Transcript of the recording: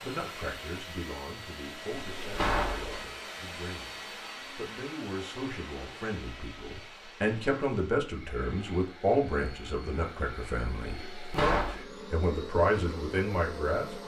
The Nutcrackers belonged to the oldest family in Britain, but they were sociable, friendly people, and kept on the best of terms with all branches of the Nutcracker family. And when the prize is within my grasp,